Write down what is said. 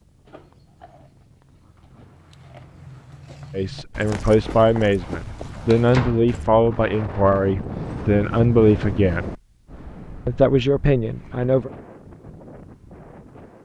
And replaced by amazement, then unbelief followed by inquiry, then unbelief again. If that was your opinion, I know.